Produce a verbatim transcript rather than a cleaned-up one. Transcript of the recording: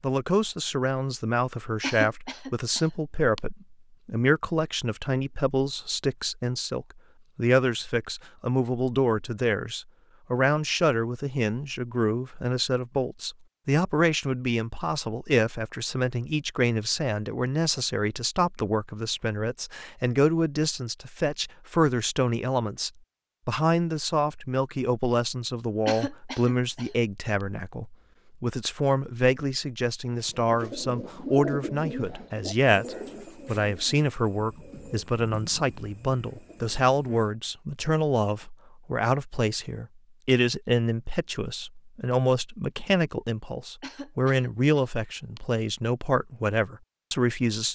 The Lycosa surrounds the mouth of her shaft with a simple parapet, a mere collection of tiny pebbles, sticks, and silk. The others fix a movable door to theirs, a round shutter with a hinge, a groove, and a set of bolts. The operation would be impossible if, after cementing each grain of sand, it were necessary to stop the work of the spinnerets and go to a distance to fetch further stony elements. Behind the soft, milky opalescence of the wall glimmers the egg tabernacle, with its form vaguely suggesting the star of some order of knighthood. As yet, what I have seen of her work is but an unsightly bundle. Those hallowed words, maternal love, were out of place here. It is an impetuous, an almost mechanical impulse, wherein real affection plays no part whatever. It refuses